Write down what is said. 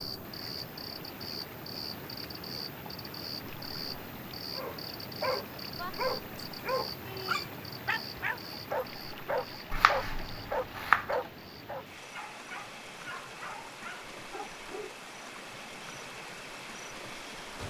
(no speech)